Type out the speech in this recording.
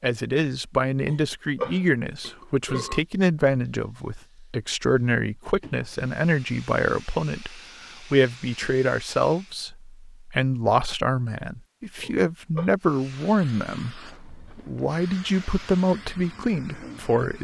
as it is by an indiscreet eagerness, which was taken advantage of with extraordinary quickness and energy by our opponent. We have betrayed ourselves and lost our man. If you have never worn them, why did you put them out to be cleaned? For